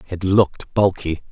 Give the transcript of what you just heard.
It looked bulky.